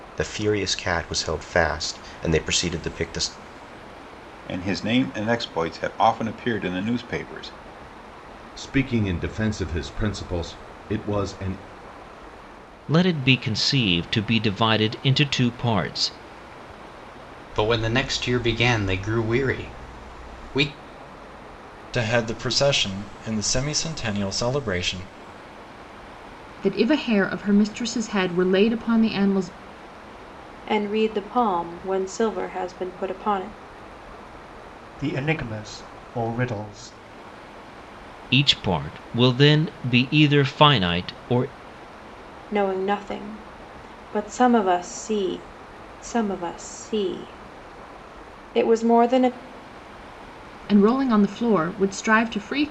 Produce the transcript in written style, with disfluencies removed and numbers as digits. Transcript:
The furious cat was held fast, and they proceeded to pick the... And his name and exploits have often appeared in the newspapers. Speaking in defense of his principles, it was an... Let it be conceived to be divided into 2 parts. But when the next year began, they grew weary. To head the procession in the semi-centennial celebration. That if a hair of her mistress's head were laid upon the animal's... And read the palm when silver has been put upon it. The enigmas or riddles. Each part will then be either finite or... knowing nothing, but some of us see. It was more than a... And rolling on the floor would strive to free